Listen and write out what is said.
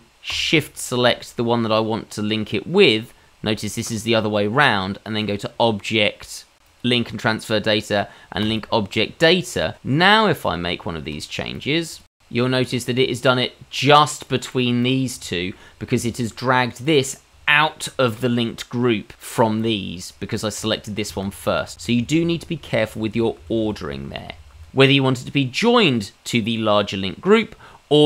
shift select the one that I want to link it with. Notice this is the other way round, and then go to Object, Link and Transfer Data, and Link Object Data. Now if I make one of these changes, you'll notice that it has done it just between these two, because it has dragged this out of the linked group from these, because I selected this one first. So you do need to be careful with your ordering there. Whether you want it to be joined to the larger link group,